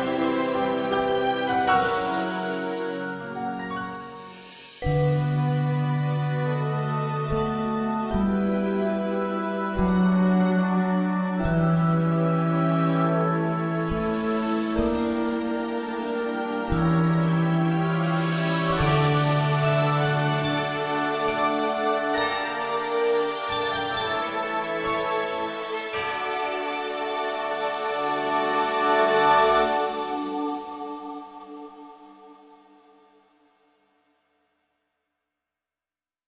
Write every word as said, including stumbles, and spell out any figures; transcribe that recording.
(no speech)